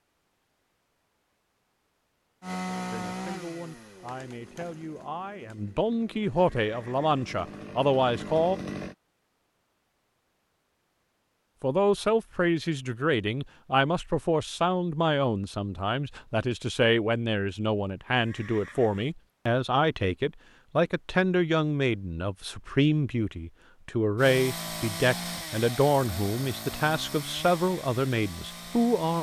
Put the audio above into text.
I may tell you I am Don Quixote of La Mancha, otherwise called... For though self-praise is degrading, I must perforce sound my own sometimes, that is to say, when there is no one at hand to do it for me, as I take it, like a tender young maiden of supreme beauty, to array, bedeck, and adorn whom is the task of several other maidens, who are